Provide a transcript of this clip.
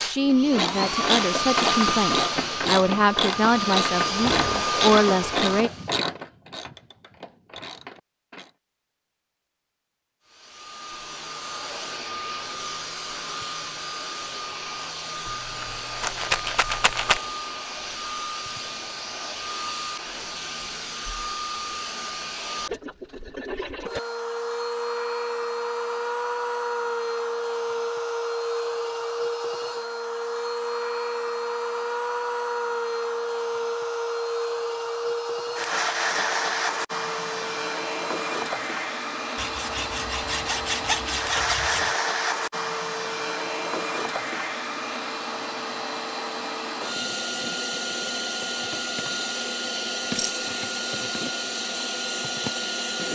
She knew that to utter such a complaint I would have to acknowledge myself weaker or less courageous.